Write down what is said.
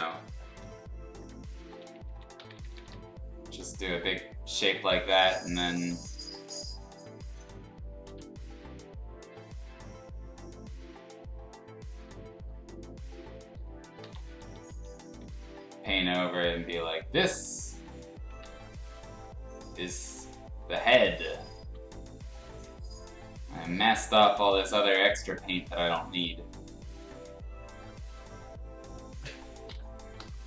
Just do a big shape like that, and then paint over it and be like, this is the head. I masked off all this other extra paint that I don't need.